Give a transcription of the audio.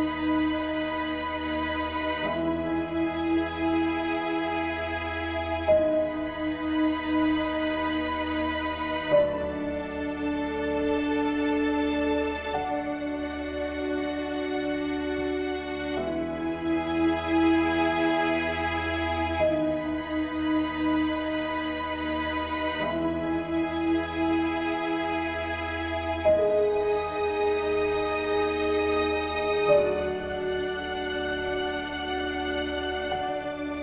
(no speech)